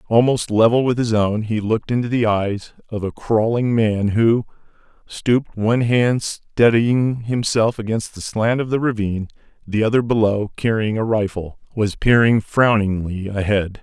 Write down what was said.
Almost level with his own, he looked into the eyes of a crawling man who, stooped, one hand steadying himself against the slant of the ravine, the other below, carrying a rifle, was peering frowningly ahead.